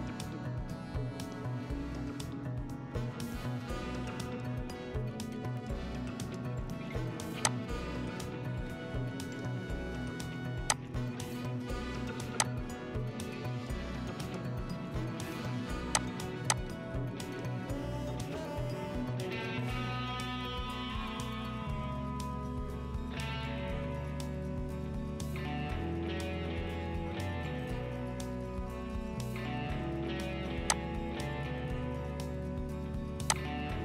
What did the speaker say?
(no speech)